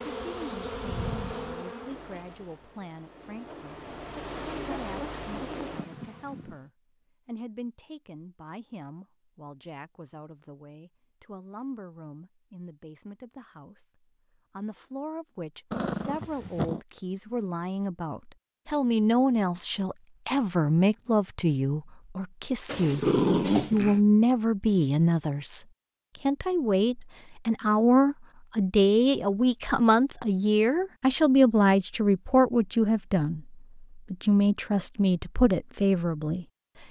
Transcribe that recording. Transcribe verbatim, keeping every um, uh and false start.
The city maintains a wisely gradual plan at Frankfort, but asked Mister Bennet to help her, and had been taken by him, while Jack was out of the way, to a lumber room in the basement of the house, on the floor of which several old keys were lying about. "Tell me no one else shall ever make love to you or kiss you. You will never be another's." "Can't I wait an hour, a day, a week, a month, a year? I shall be obliged to report what you have done, but you may trust me to put it favorably."